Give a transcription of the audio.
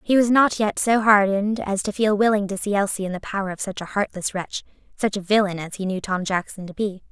He was not yet so hardened as to feel willing to see Elsie in the power of such a heartless wretch, such a villain as he knew Tom Jackson to be.